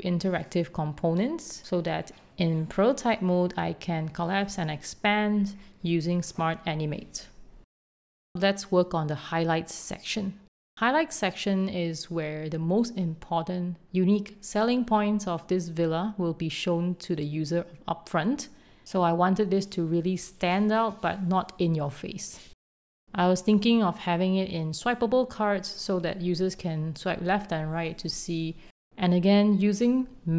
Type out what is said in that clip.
interactive components so that in prototype mode, I can collapse and expand using Smart Animate. Let's work on the highlights section. Highlights section is where the most important unique selling points of this villa will be shown to the user upfront. So I wanted this to really stand out, but not in your face. I was thinking of having it in swipeable cards so that users can swipe left and right to see. And again, using